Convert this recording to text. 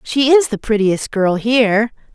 She is the prettiest girl here.